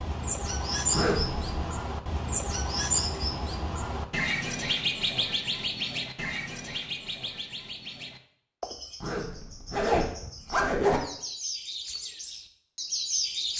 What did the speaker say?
(no speech)